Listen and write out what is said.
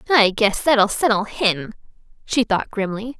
I guess that'll settle him, she thought grimly.